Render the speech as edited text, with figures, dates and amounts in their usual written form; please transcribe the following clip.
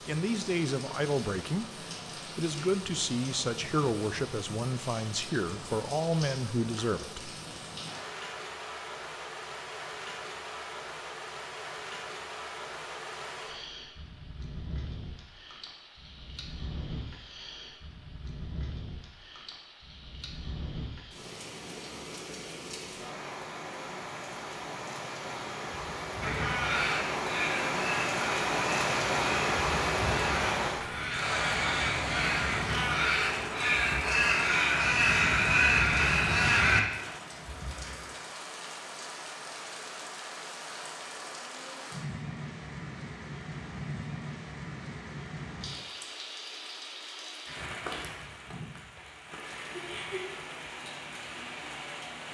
In these days of idol breaking, it is good to see such hero worship as one finds here for all men who deserve it.